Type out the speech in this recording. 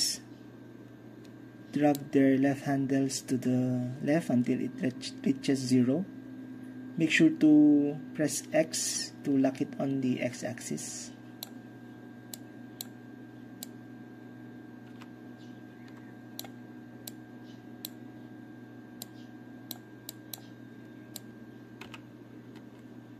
drag their left handles to the left until it reaches 0. Make sure to press X to lock it on the X-axis.